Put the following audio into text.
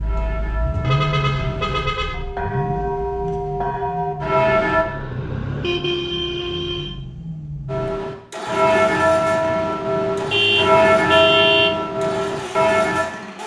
(no speech)